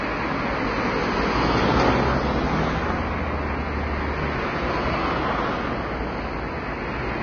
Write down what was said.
(no speech)